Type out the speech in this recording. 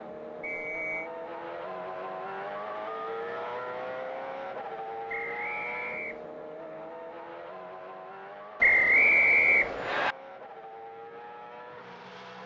(no speech)